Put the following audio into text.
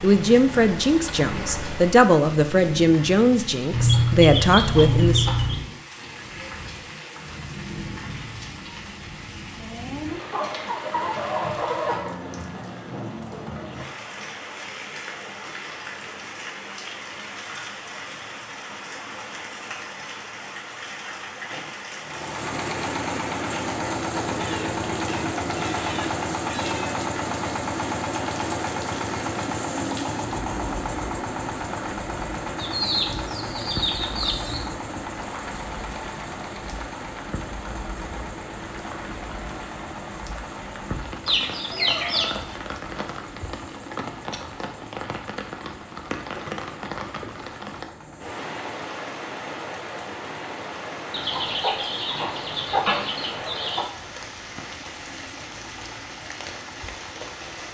with Jim Fred Jinx Jones, the double of the Fred Jim Jones Jinx they had talked with in the...